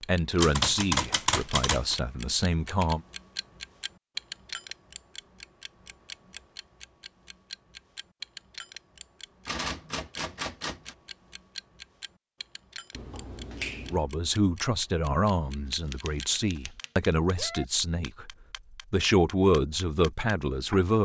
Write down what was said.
"Enter and see," replied Elstaff in the same calm. Robbers who trusted our arms and the great sea like an arrested snake. The short words of the paddlers reversed